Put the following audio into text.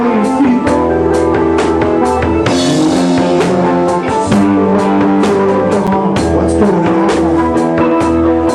(no speech)